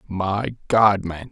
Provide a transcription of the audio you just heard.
My God, man.